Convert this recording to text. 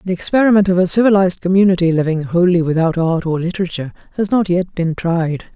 The experiment of a civilized community living wholly without art or literature has not yet been tried.